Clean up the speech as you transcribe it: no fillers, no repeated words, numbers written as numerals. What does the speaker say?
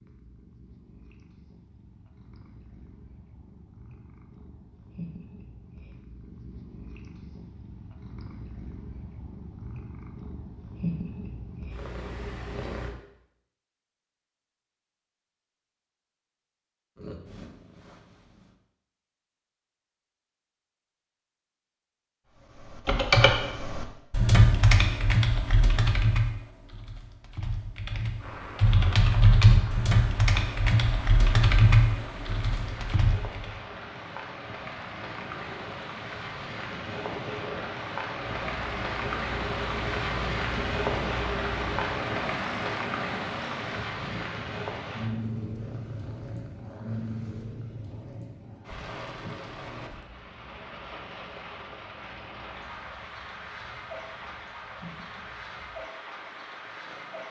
(no speech)